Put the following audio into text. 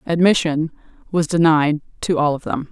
Admission was denied to all of them.